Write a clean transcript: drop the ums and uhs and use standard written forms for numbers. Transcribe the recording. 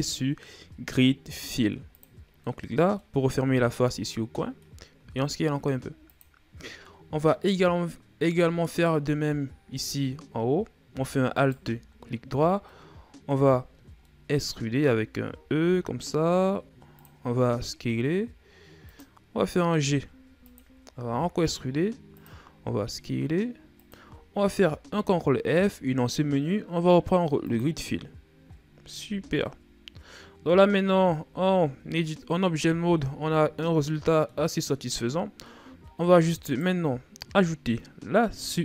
sur Grid Fill. On clique là pour refermer la face ici au coin et on scale encore un peu. On va également faire de même ici en haut. On fait un Alt, clic droit. On va extruder avec un E comme ça. On va scaler. On va faire un G. On va encore extruder. On va scaler. On va faire un CTRL F, une ancienne menu. On va reprendre le Grid Fill. Super. Donc là maintenant, en Object Mode, on a un résultat assez satisfaisant. On va juste maintenant ajouter la